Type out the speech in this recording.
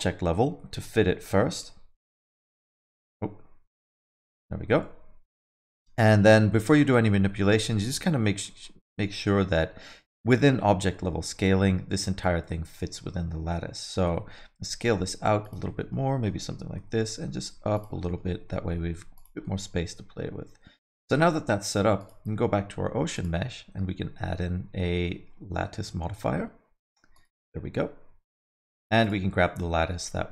check level to fit it first. Oh, there we go. And then before you do any manipulations, you just kind of make sure that within object level scaling, this entire thing fits within the lattice. So scale this out a little bit more, maybe something like this, and just up a little bit. That way we've a bit more space to play with. So now that that's set up, we can go back to our ocean mesh and we can add in a lattice modifier. There we go. And we can grab the lattice that